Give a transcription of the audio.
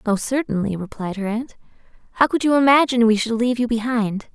"Oh, certainly," replied her aunt. "How could you imagine we should leave you behind?"